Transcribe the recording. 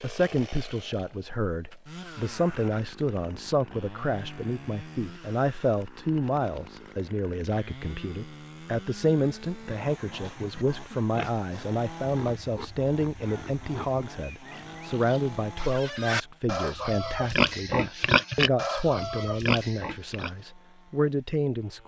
A second pistol shot was heard. The something I stood on sunk with a crash beneath my feet, and I fell 2 miles, as nearly as I could compute it. At the same instant the handkerchief was whisked from my eyes, and I found myself standing in an empty hogshead, surrounded by 12 masked figures, fantastically dressed. We got swamped in our Latin exercise. We're detained in school.